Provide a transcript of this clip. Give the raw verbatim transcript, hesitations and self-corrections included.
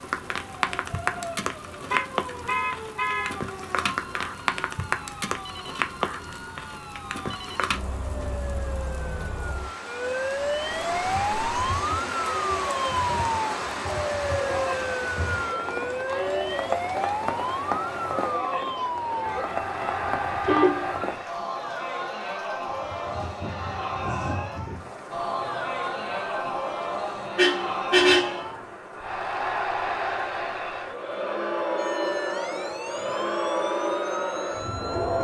(no speech)